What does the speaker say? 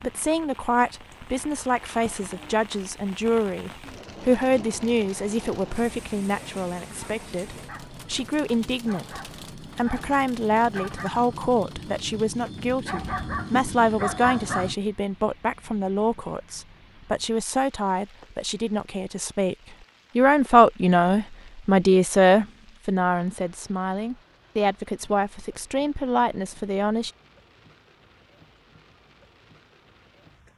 But seeing the quiet, business-like faces of judges and jury, who heard this news as if it were perfectly natural and expected, she grew indignant and proclaimed loudly to the whole court that she was not guilty. Maslova was going to say she had been brought back from the law courts, but she was so tired that she did not care to speak. "Your own fault, you know, my dear sir," Fanarin said, smiling. The advocate's wife, with extreme politeness for the honour